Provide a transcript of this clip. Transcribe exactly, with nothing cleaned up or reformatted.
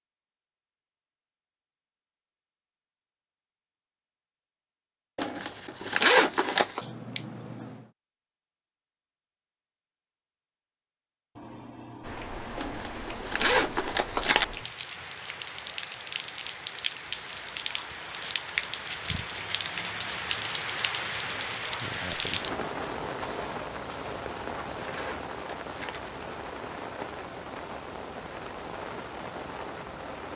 (no speech)